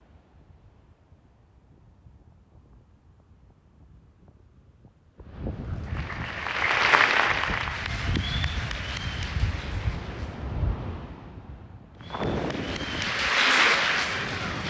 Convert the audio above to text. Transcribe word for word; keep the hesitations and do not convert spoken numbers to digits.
(no speech)